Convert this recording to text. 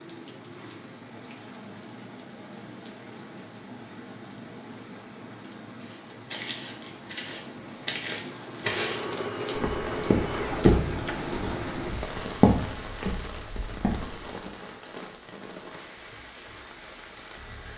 (no speech)